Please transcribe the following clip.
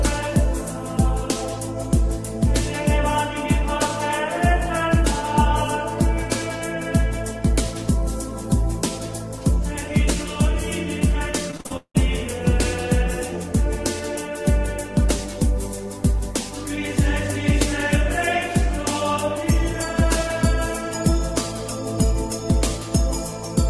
(no speech)